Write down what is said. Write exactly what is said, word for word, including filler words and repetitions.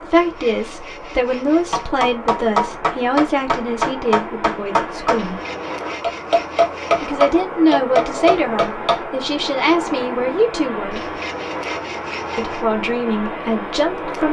Fact is, that when Lewis played with us, he always acted as he did with the boys at school. Because I didn't know what to say to her, if she should ask me where you two were. While dreaming, I jumped from